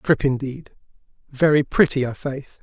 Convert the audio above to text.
Trip indeed. Very pretty, I' faith.